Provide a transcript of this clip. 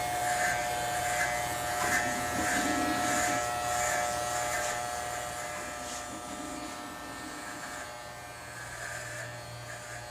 (no speech)